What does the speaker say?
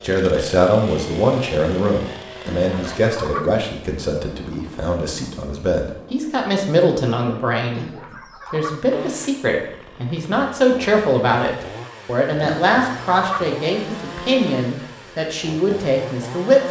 The chair that I sat on was the one chair in the room. The man whose guest I had rashly consented to be found a seat on his bed. He's got Miss Middleton on the brain. There's a bit of a secret, and he's not so cheerful about it. For it, and at last Crossjay gave his opinion that she would take Mr. Whitford.